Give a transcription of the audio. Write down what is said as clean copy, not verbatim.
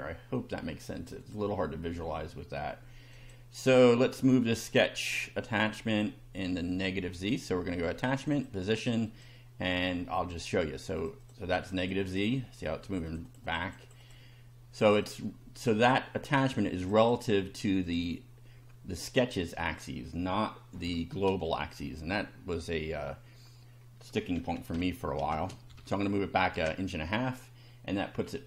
I hope that makes sense. It's a little hard to visualize with that. So let's move this sketch attachment in the -Z. So we're going to go attachment, position, and I'll just show you. So that's -Z. See how it's moving back? So that attachment is relative to the sketch's axes, not the global axes, and that was a sticking point for me for a while. So I'm going to move it back 1.5 inches, and that puts it